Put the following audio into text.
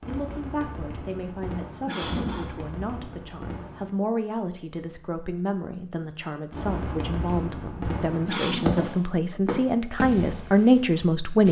In looking backward, they may find that several things which were not the charm have more reality to this groping memory than the charm itself which embalmed them. Demonstrations of complacency and kindness are nature's most winning